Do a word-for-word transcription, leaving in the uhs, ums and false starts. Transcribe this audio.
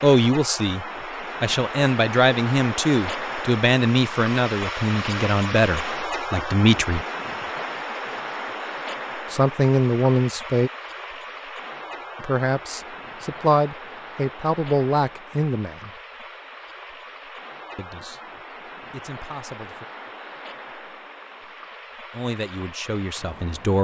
Oh, you will see. I shall end by driving him, too, to abandon me for another with whom he can get on better, like Dmitri. Something in the woman's face, perhaps, supplied a palpable lack in the man. Goodness, it's impossible to... Only that you would show yourself in his door